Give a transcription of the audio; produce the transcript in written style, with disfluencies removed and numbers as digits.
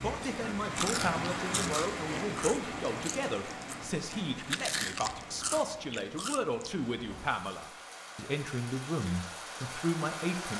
Can't defend my poor tablet in the world, or we will both go together, says he. Let me but expostulate a word or two with you, Pamela. Entering the room, and threw my apron